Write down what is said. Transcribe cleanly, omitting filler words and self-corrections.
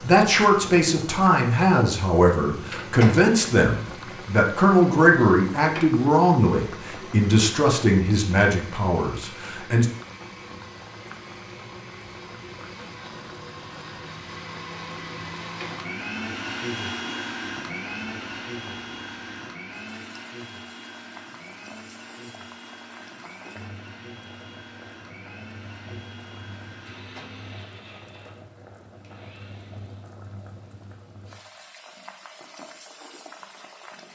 That short space of time has, however, convinced them that Colonel Gregory acted wrongly in distrusting his magic powers, and